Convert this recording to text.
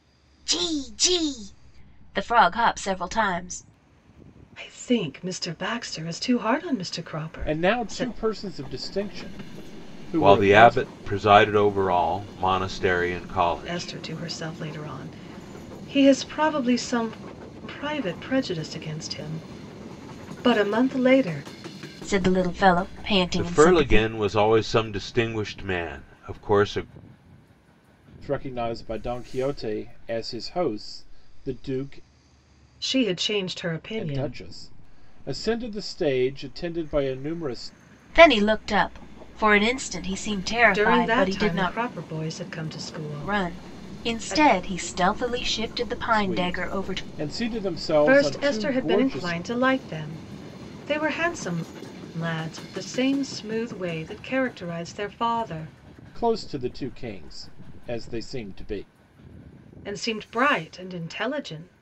Gee, gee! The frog hopped several times. I think Mr. Baxter is too hard on Mr. Cropper. And now two persons of distinction. While the abbot presided over all, monastery and college. Esther to herself later on. He has probably some private prejudice against him. But a month later, said the little fellow, panting. The Ferligan was always some distinguished man. Of course, recognized by Don Quixote as his hosts, the Duke. She had changed her opinion. And Duchess ascended the stage, attended by a numerous. Then he looked up. For an instant he seemed terrified, but he did not. Cropper boys had come to school. Run. Instead, he stealthily shifted the pine dagger over to. And seated themselves. First, Esther had been inclined to like them. They were handsome lads with the same smooth way that characterized their father. Close to the two kings, as they seemed to be. And seemed bright and intelligent.